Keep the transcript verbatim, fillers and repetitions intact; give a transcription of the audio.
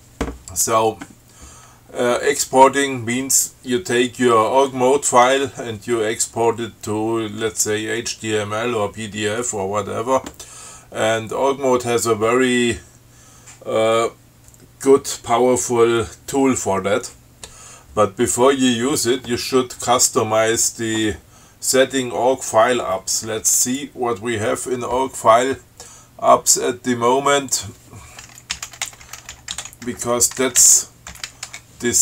So uh, exporting means you take your org mode file and you export it to, let's say, H T M L or P D F or whatever. And org mode has a very uh, good, powerful tool for that. But before you use it, you should customize the setting org file apps. Let's see what we have in org file apps at the moment, because that's this